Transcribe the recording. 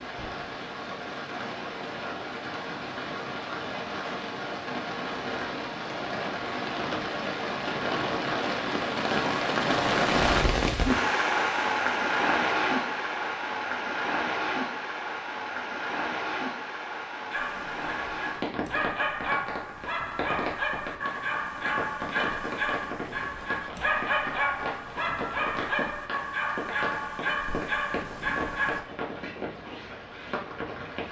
(no speech)